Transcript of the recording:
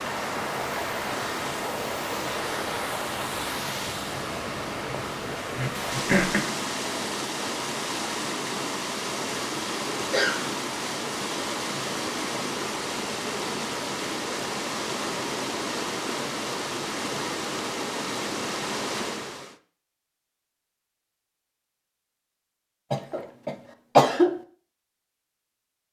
(no speech)